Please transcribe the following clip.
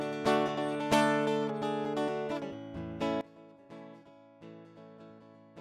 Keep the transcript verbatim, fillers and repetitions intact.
(no speech)